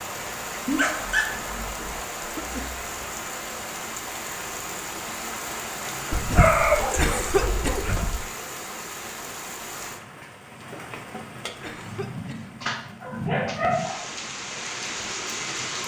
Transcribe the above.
(no speech)